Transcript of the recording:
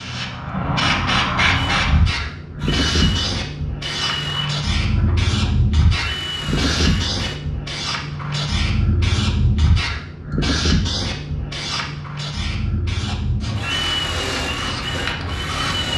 (no speech)